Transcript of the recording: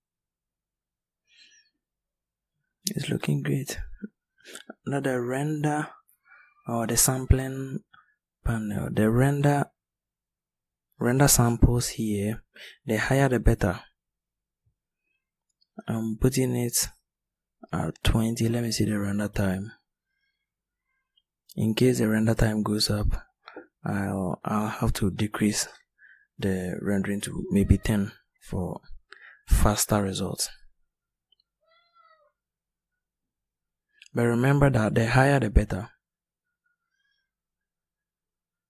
It's looking great. Now the render or the sampling panel, the render samples here, the higher the better. I'm putting it at 20. Let me see the render time. In case the render time goes up, I'll have to decrease the rendering to maybe 10 for faster results. But remember that the higher the better.